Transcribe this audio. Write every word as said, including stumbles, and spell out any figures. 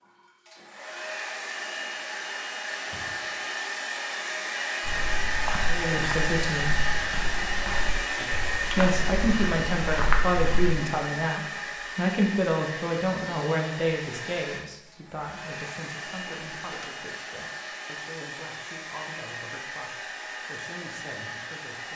Yes, I can keep my temper while the breathing taught me that. And I can fiddle, though I don't know where the day of this day is. She thought with a sense of comfort and comfort to express. But she was left to all the way for her clock. So she only said,